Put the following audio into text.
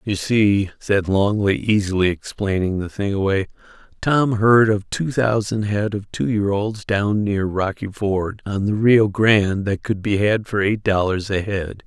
"You see," said Longley, easily explaining the thing away, "Tom heard of 2,000 head of 2-year-olds down near Rocky Ford on the Rio Grande that could be had for $8 a head.